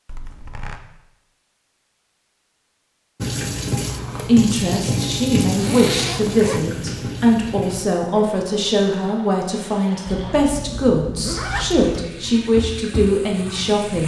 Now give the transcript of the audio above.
interest she may wish to visit, and also offer to show her where to find the best goods, should she wish to do any shopping.